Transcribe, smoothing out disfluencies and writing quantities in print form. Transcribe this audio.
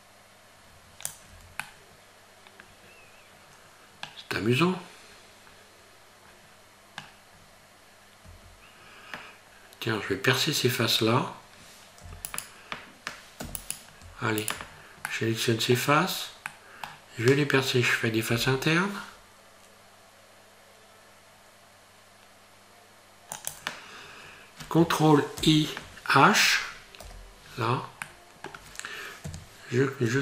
C'est amusant. Tiens, je vais percer ces faces-là. Allez, je sélectionne ces faces. Je vais les percer. Je fais des faces internes. CTRL I H. Là. Je